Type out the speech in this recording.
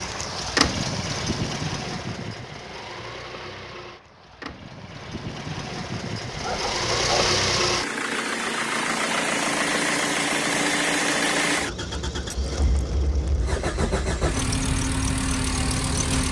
(no speech)